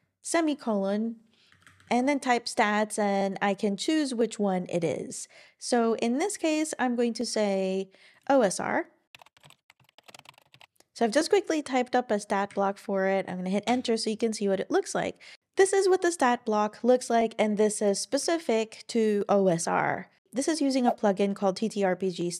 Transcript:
semicolon, and then type stats, and I can choose which one it is. So in this case, I'm going to say OSR. So I've just quickly typed up a stat block for it. I'm going to hit enter so you can see what it looks like. This is what the stat block looks like, and this is specific to OSR. This is using a plugin called TTRPG